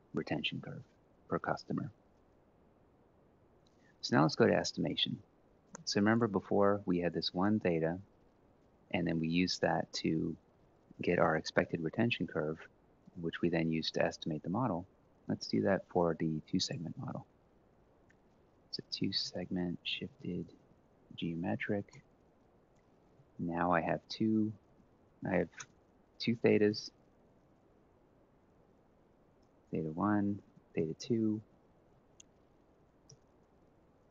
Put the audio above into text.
retention curve per customer. So now let's go to estimation. So remember before we had this one theta, and then we used that to get our expected retention curve, which we then used to estimate the model. Let's do that for the 2-segment model. It's a 2-segment shifted geometric. Now I have two thetas, theta 1, theta 2.